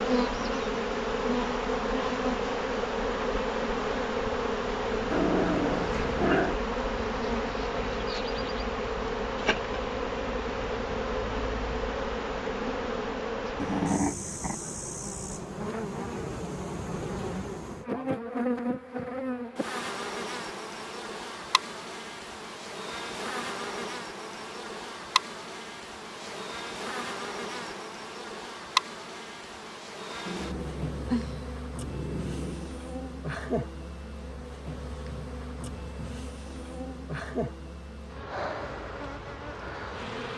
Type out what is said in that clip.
(no speech)